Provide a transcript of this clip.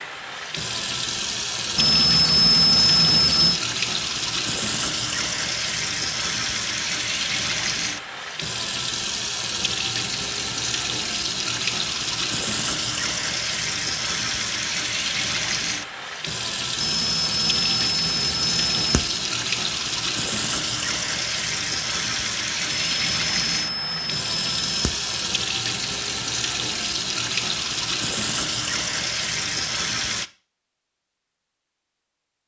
(no speech)